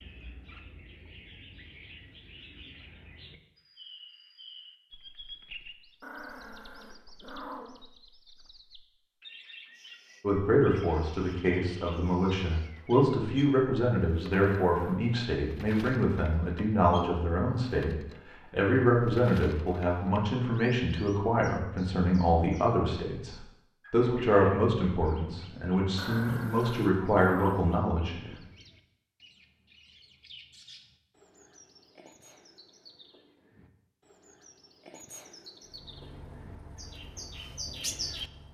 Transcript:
With greater force to the case of the militia, whilst a few representatives therefore from each state may bring with them a due knowledge of their own state, every representative will have much information to acquire concerning all the other states. Those which are of most importance, and which seem most to require local knowledge,